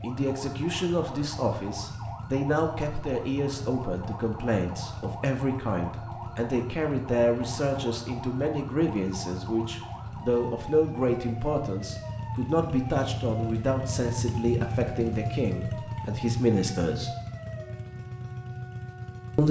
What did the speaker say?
In the execution of this office, they now kept their ears open to complaints of every kind, and they carried their researches into many grievances which, though of no great importance, could not be touched on without sensibly affecting the king and his ministers.